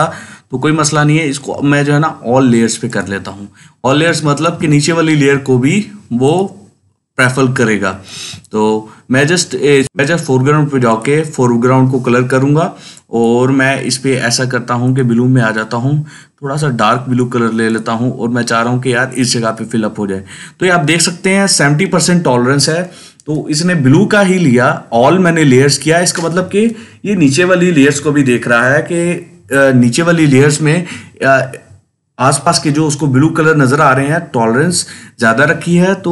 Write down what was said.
तो कोई मसला नहीं है। इसको मैं जो है ना ऑल लेयर्स पे कर लेता हूँ। ऑल लेयर्स मतलब कि नीचे वाली लेयर को भी वो प्रेफर करेगा। तो मैं जस्ट फोरग्राउंड पे जाके फोरग्राउंड को कलर करूँगा और मैं इस पे ऐसा करता हूँ कि ब्लू में आ जाता हूँ, थोड़ा सा डार्क ब्लू कलर ले लेता हूँ और मैं चाह रहा हूँ कि यार इस जगह पे फिलअप हो जाए। तो ये आप देख सकते हैं 70% टॉलरेंस है। तो इसने ब्लू का ही लिया, ऑल मैंने लेयर्स किया। इसका मतलब कि ये नीचे वाली लेयर्स को भी देख रहा है कि नीचे वाली लेयर्स में आसपास के जो उसको ब्लू कलर नज़र आ रहे हैं, टॉलरेंस ज़्यादा रखी है। तो